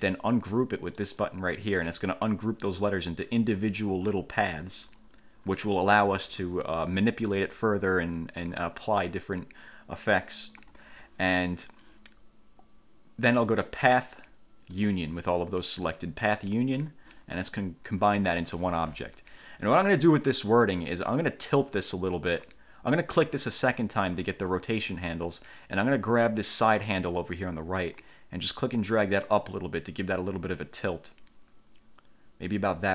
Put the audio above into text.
then ungroup it with this button right here, and it's going to ungroup those letters into individual little paths, which will allow us to manipulate it further and apply different effects. And then I'll go to Path Union with all of those selected. Path Union, and it's going to combine that into one object. And what I'm going to do with this wording is I'm going to tilt this a little bit. I'm going to click this a second time to get the rotation handles, and I'm going to grab this side handle over here on the right and just click and drag that up a little bit to give that a little bit of a tilt. Maybe about that